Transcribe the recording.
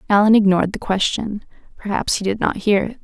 Alan ignored the question. Perhaps he did not hear it.